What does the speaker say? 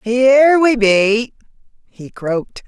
"Here we be," he croaked.